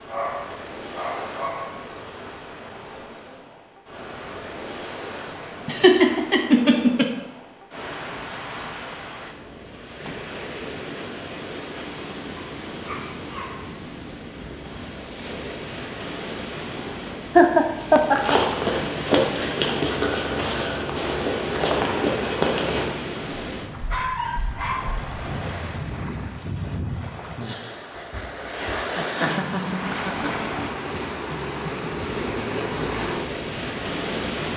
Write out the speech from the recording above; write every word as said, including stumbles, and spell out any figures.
(no speech)